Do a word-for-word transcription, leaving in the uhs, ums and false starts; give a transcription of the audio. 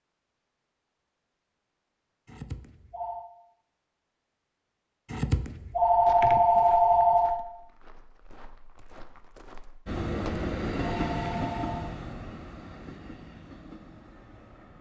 (no speech)